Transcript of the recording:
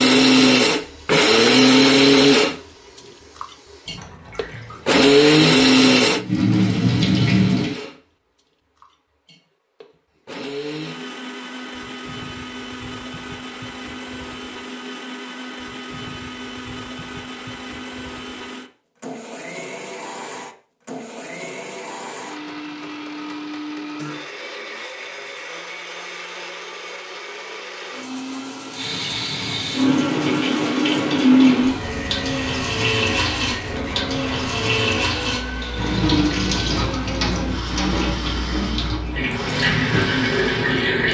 (no speech)